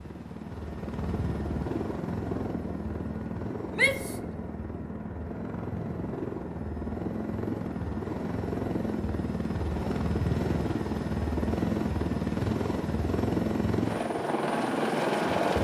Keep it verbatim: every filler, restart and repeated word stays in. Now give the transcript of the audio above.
Mist!